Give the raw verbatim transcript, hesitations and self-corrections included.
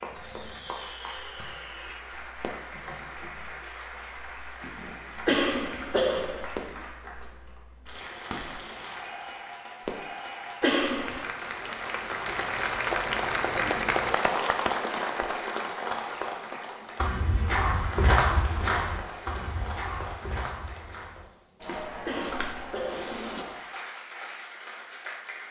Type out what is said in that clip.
(no speech)